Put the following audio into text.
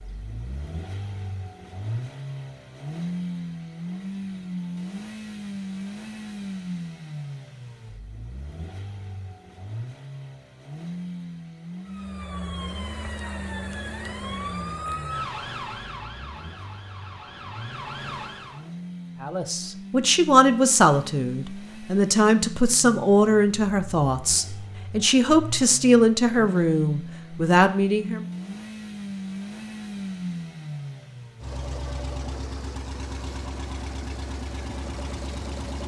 Alice. What she wanted was solitude, and the time to put some order into her thoughts, and she hoped to steal into her room without meeting her.